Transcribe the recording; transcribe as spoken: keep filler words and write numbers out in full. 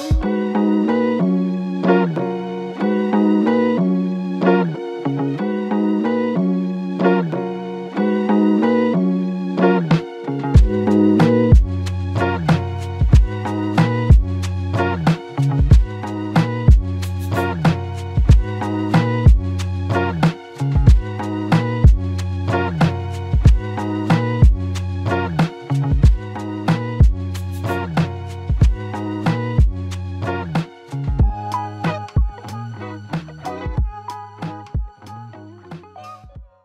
(no speech)